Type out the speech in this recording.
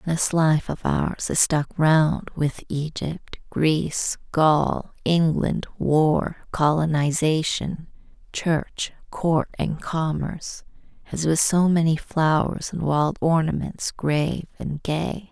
This life of ours is stuck round with Egypt, Greece, Gaul, England, war, colonization, church, court, and commerce, as with so many flowers and wild ornaments grave and gay.